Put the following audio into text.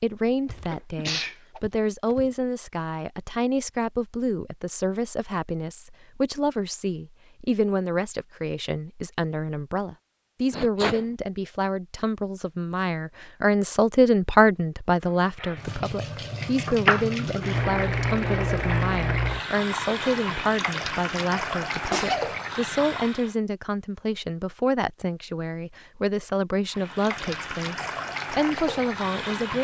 It rained that day, but there is always in the sky a tiny scrap of blue at the service of happiness, which lovers see, even when the rest of creation is under an umbrella. These beribboned and beflowered tumbrils of mire are insulted and pardoned by the laughter of the public. These beribboned and beflowered tumbrils of mire are insulted and pardoned by the laughter of the public. The soul enters into contemplation before that sanctuary where the celebration of love takes place. And Fauchelevent was a brave